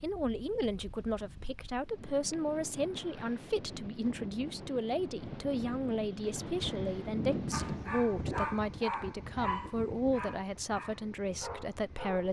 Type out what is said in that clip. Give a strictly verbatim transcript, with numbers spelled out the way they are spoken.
In all, England you could not have picked out a person more essentially unfit to be introduced to a lady, to a young lady especially, than Dexter. Lord, that might yet be to come, for all that I had suffered and risked at that perilous